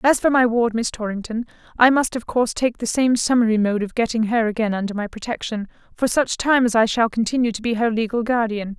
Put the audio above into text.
As for my ward, Miss Torrington, I must of course take the same summary mode of getting her again under my protection, for such time as I shall continue to be her legal guardian.